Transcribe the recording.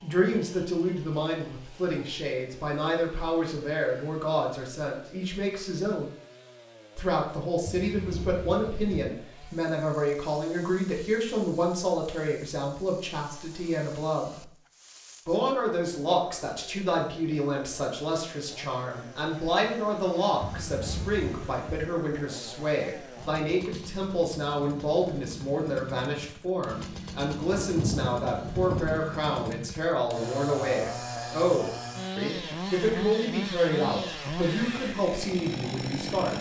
Dreams that delude the mind with flitting shades, by neither powers of air nor gods are sent. Each makes his own. Throughout the whole city there was but one opinion. Men of every calling agreed that here shone the one solitary example of chastity and of love. Born are those locks that to thy beauty lend such lustrous charm, and blinded are the locks that spring by bitter winter's sway. Thy naked temples now in baldness mourn their vanished form, and glistens now that poor bare crown, its hair all worn away. Oh, if it could only be carried out, but who could help seeing you when you start?